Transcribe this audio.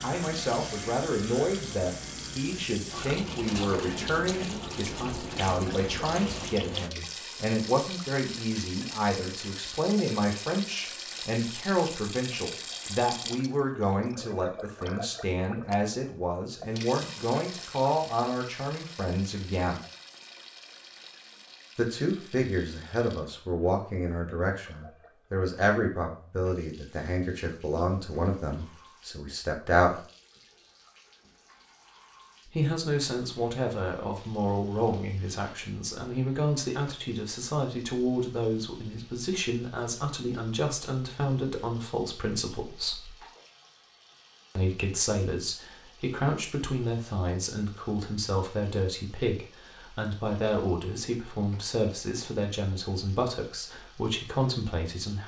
I myself was rather annoyed that he should think we were returning his hospitality by trying to get at him, and it wasn't very easy either to explain in my French and Carol's provincial that we were going to let the thing stand as it was and weren't going to call on our charming friends again. The two figures ahead of us were walking in our direction. There was every probability that the handkerchief belonged to one of them, so we stepped out. He has no sense whatever of moral wrong in his actions, and he regards the attitude of society toward those in his position as utterly unjust and founded on false principles. Naked sailors. He crouched between their thighs and called himself their dirty pig, and by their orders he performed services for their genitals and buttocks, which he contemplated and